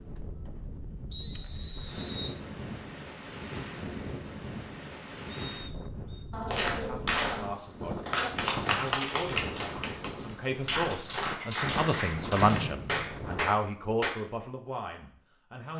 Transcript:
Some paper sauce and some other things for luncheon, and how he called for a bottle of wine, and how